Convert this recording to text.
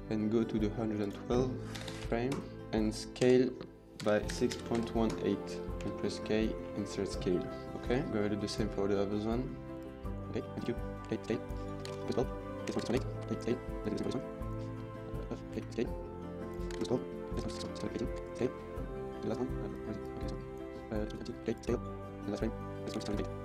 and go to the 112 frame and scale by 6.18 and press K, insert scale. Okay, I'm going to do the same for the other one. Okay, thank you. Okay, scale. Press 12. Press 1.8. Okay, scale. Let's do the same for this one. Okay, scale. Press 12. Press 1.18. Scale. The last one. Okay, so. Okay, scale. The last frame. Press 1.8.